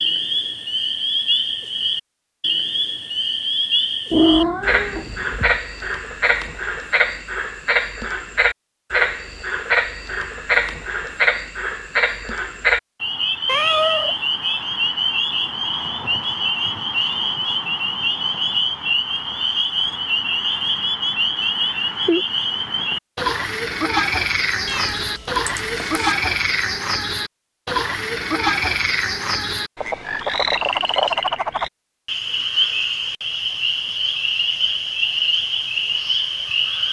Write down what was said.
(no speech)